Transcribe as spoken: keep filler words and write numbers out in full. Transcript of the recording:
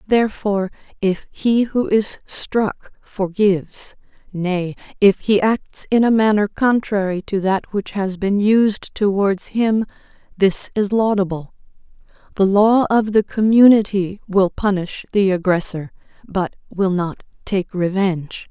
Therefore, if he who is struck forgives, nay, if he acts in a manner contrary to that which has been used towards him, this is laudable. The law of the community will punish the aggressor, but will not take revenge.